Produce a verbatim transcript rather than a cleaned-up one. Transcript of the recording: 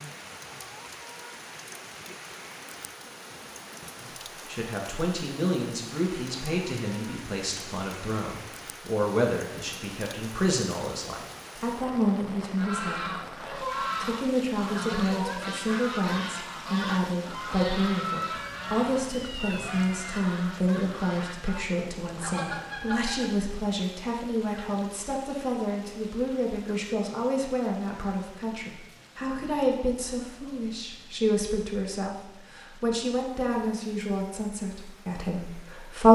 should have twenty millions of rupees paid to him and be placed upon a throne, or whether he should be kept in prison all his life. At that moment he turned his head, taking the traveler's hand with a single glance, and added, quite beautiful. All this took place in less time than it requires to picture it to oneself. Blushing with pleasure, Tephany went home and stuffed the feather into the blue ribbon which girls always wear in that part of the country. How could I have been so foolish? She whispered to herself, when she went down as usual at sunset at him.